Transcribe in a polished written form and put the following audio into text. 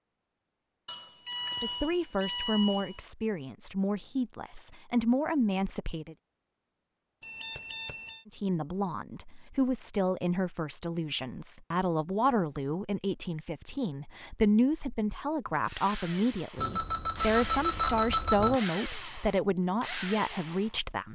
The three first were more experienced, more heedless, and more emancipated. The blonde, who was still in her first illusions. Battle of Waterloo in 1815, the news had been telegraphed off immediately. There are some stars so remote that it would not yet have reached them.